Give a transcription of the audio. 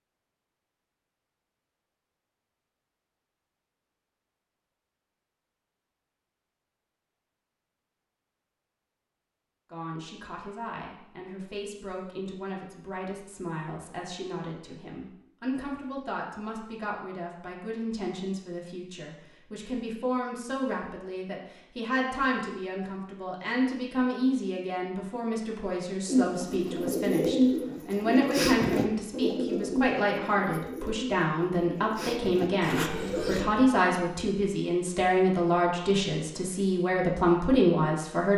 Gone, she caught his eye, and her face broke into one of its brightest smiles as she nodded to him. Uncomfortable thoughts must be got rid of by good intentions for the future, which can be formed so rapidly that he had time to be uncomfortable and to become easy again before Mr. Poyser's slow speech was finished. And when it was time for him to speak, he was quite light-hearted, pushed down, then up they came again, for Totty's eyes were too busy in staring at the large dishes to see where the plum pudding was for her